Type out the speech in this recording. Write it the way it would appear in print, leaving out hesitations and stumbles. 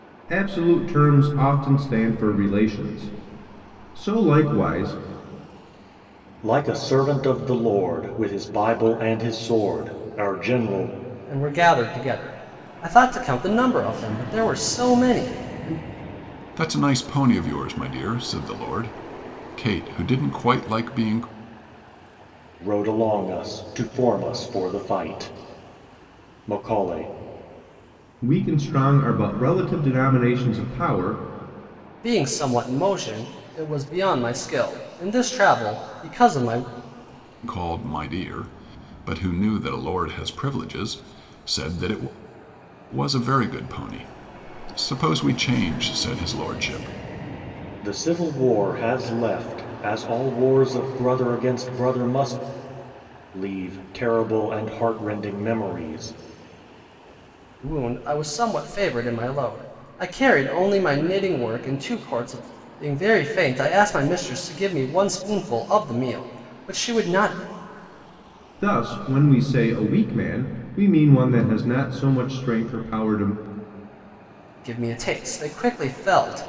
Absolute terms often stand for relations. So likewise, like a servant of the Lord, with his Bible and his sword, our general, and were gathered together. I thought to count the number of them, but there were so many. That's a nice pony of yours, my dear, said the Lord. Kate, who didn't quite like being, rode along us to form us for the fight. Macaulay. Weak and strong are but relative denominations of power. Being somewhat in motion, it was beyond my skill. In this travel, because of my called my dear, but who knew that a lord has privileges, said that it was a very good pony. Suppose we change, said his lordship. The Civil War has left, as all wars of brother against brother must leave, terrible and heart-rending memories. Wound, I was somewhat favored in my load. I carried only my knitting work and 2 quarts of. Being very faint, I asked my mistress to give me 1 spoonful of the meal, but she would not. Thus, when we say a weak man, we mean one that has not so much strength or power to give me a taste. I quickly felt